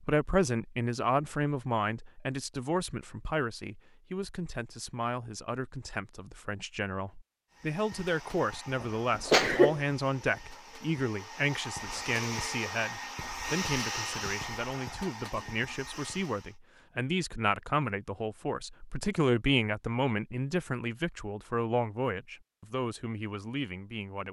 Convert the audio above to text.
But at present, in his odd frame of mind and its divorcement from piracy, he was content to smile his utter contempt of the French general. They held to their course, nevertheless, with all hands on deck, eagerly, anxiously scanning the sea ahead. Then came the consideration that only 2 of the buccaneer ships were seaworthy, and these could not accommodate the whole force, particularly being at the moment indifferently victualled for a long voyage, of those whom he was leaving being what it